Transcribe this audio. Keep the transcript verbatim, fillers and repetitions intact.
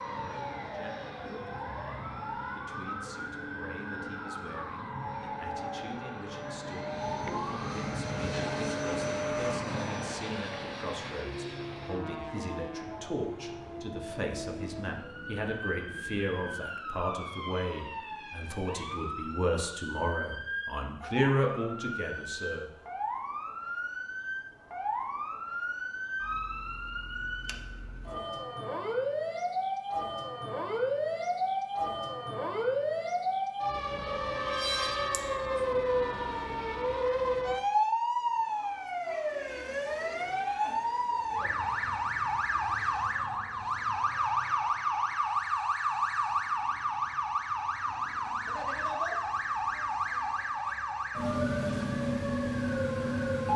The tweed suit of grey that he was wearing, the attitude in which he stood, convinced me that this was the person I had seen at the crossroads, holding his electric torch to the face of his map. He had a great fear of that part of the way, and thought it would be worse tomorrow. I'm clearer altogether, sir.